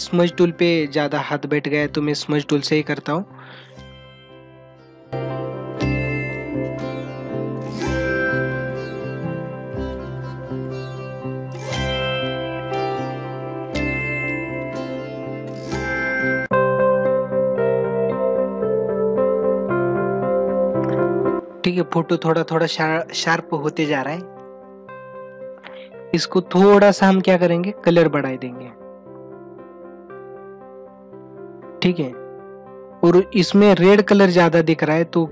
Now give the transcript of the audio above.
Smudge tool पे ज़्यादा हाथ बैठ गया तो मैं स्मज टूल से ही करता हूँ। ठीक है, फोटो थोड़ा थोड़ा शार्प होते जा रहा है। इसको थोड़ा सा हम क्या करेंगे, कलर बढ़ा देंगे। ठीक है, और इसमें रेड कलर ज्यादा दिख रहा है तो